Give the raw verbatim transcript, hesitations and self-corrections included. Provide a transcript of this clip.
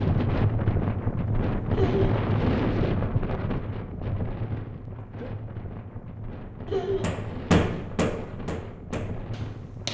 (no speech)